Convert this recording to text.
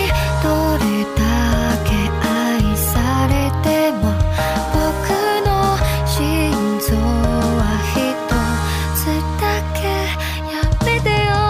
(no speech)